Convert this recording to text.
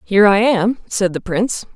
"Here I am," said the prince.